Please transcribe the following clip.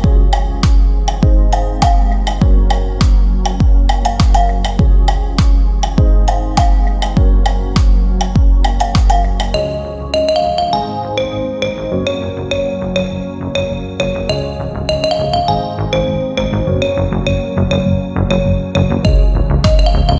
(no speech)